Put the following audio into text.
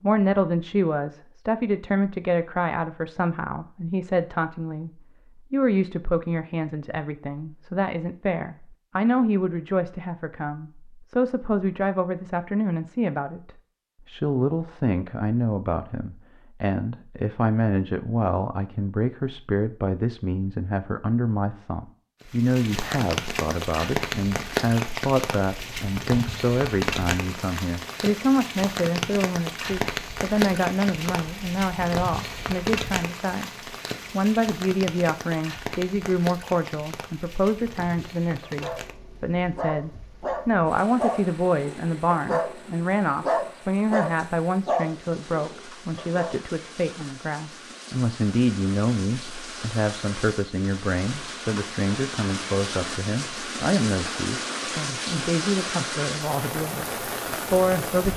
More nettled than she was, Steffi determined to get a cry out of her somehow, and he said tauntingly, "You are used to poking your hands into everything, so that isn't fair. I know he would rejoice to have her come, so suppose we drive over this afternoon and see about it." "She'll little think I know about him, and, if I manage it well, I can break her spirit by this means and have her under my thumb. You know you have thought about it, and have thought that, and think so every time you come here." "It is so much nicer than fiddling on the street, but then I got none of the money, and now I have it all, and a good time besides." Won by the beauty of the offering, Daisy grew more cordial, and proposed retiring to the nursery, but Nan said, "No, I want to see the boys, and the barn," and ran off, swinging her hat by one string till it broke, when she left it to its fate on the grass. "Unless indeed you know me, and have some purpose in your brain," said the stranger, coming close up to him. "I am no thief." And Daisy the comforter of all the boys. For, though the